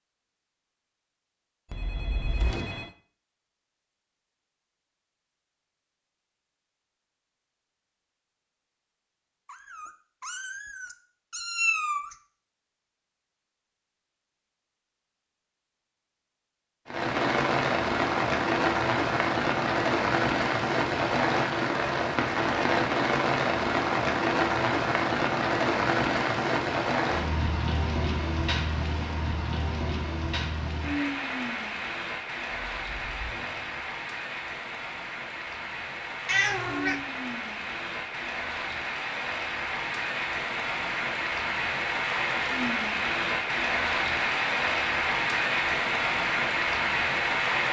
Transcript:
(no speech)